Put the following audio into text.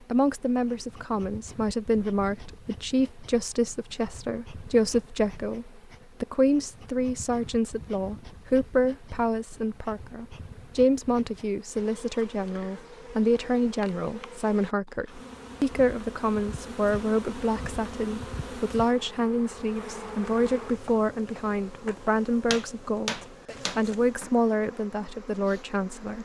Amongst the members of Commons might have been remarked the Chief Justice of Chester, Joseph Jekyll, the Queen's 3 Sergeants-at-Law, Hooper, Powis and Parker, James Montague, Solicitor General, and the Attorney General, Simon Harcourt. The Speaker of the Commons wore a robe of black satin, with large hanging sleeves, embroidered before and behind with Brandenburgs of gold, and a wig smaller than that of the Lord Chancellor.